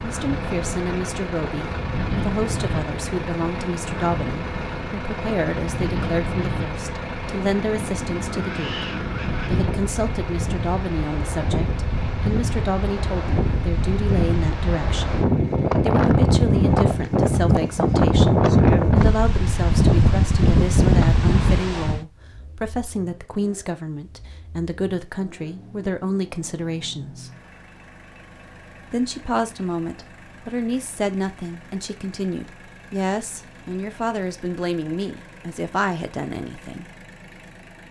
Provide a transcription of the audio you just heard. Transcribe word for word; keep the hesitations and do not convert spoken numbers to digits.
Mister Macpherson and Mister Roby, with a host of others who belonged to Mister Daubeny, were prepared, as they declared from the first, to lend their assistance to the Duke. They had consulted Mister Daubeny on the subject, and Mister Daubeny told them that their duty lay in that direction. They were habitually indifferent to self-exaltation, and allowed themselves to be thrust into this or that unfitting role, professing that the Queen's government and the good of the country were their only considerations. Then she paused a moment, but her niece said nothing, and she continued, "Yes, and your father has been blaming me, as if I had done anything."